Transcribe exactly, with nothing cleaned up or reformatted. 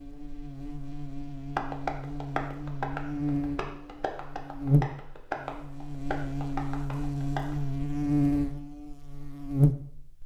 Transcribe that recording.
(no speech)